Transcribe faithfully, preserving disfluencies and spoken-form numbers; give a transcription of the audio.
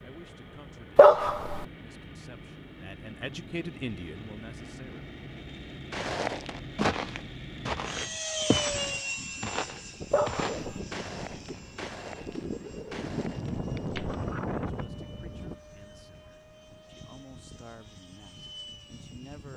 I wish to contradict this misconception that an educated Indian will necessarily...